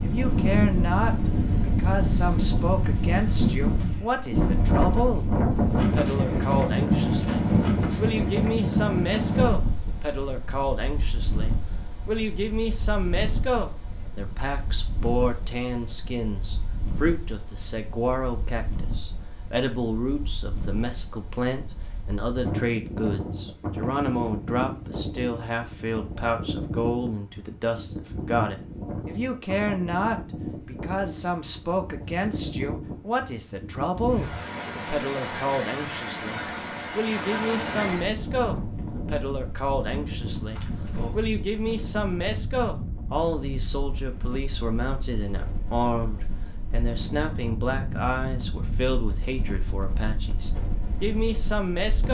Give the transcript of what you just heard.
If you care not because some spoke against you, what is the trouble?" Peddler called anxiously. "Will you give me some mescal?" Peddler called anxiously. "Will you give me some mescal?" Their packs bore tanned skins, fruit of the saguaro cactus, edible roots of the mescal plant, and other trade goods. Geronimo dropped the still half-filled pouch of gold into the dust and forgot it. "If you care not because some spoke against you, what is the trouble?" Peddler called anxiously. "Will you give me some mescal?" Peddler called anxiously. "Will you give me some mescal?" All these soldier police were mounted and armed, and their snapping black eyes were filled with hatred for Apaches. "Give me some mescal!"